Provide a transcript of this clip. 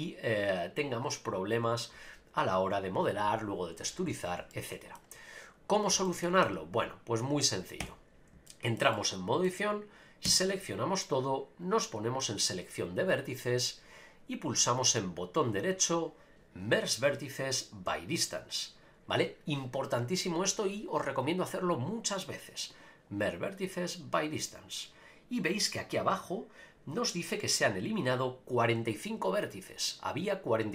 y tengamos problemas a la hora de modelar, luego de texturizar, etc. ¿Cómo solucionarlo? Bueno, pues muy sencillo. Entramos en modo edición, seleccionamos todo, nos ponemos en selección de vértices y pulsamos en botón derecho Merge Vertices by Distance, ¿vale? Importantísimo esto y os recomiendo hacerlo muchas veces. Merge Vertices by Distance. Y veis que aquí abajo nos dice que se han eliminado 45 vértices. Había 45